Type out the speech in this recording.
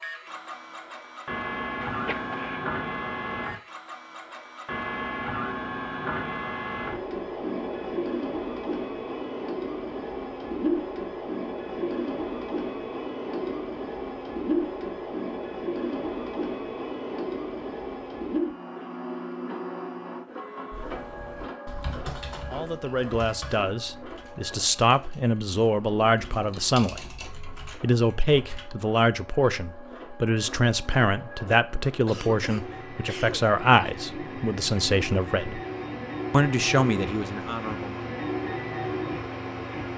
All that the red glass does is to stop and absorb a large part of the sunlight. It is opaque to the larger portion, but it is transparent to that particular portion which affects our eyes with the sensation of red. He wanted to show me that he was an honorable man.